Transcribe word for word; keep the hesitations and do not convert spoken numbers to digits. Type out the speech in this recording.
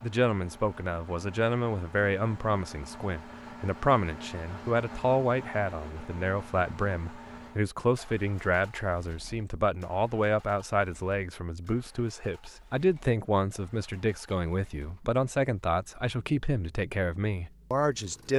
The gentleman spoken of was a gentleman with a very unpromising squint, and a prominent chin, who had a tall white hat on with a narrow flat brim, and whose close-fitting drab trousers seemed to button all the way up outside his legs from his boots to his hips. I did think once of Mister Dix going with you, but on second thoughts, I shall keep him to take care of me. Marge is